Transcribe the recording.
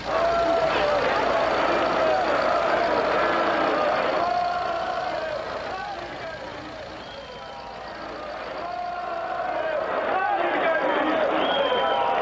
(no speech)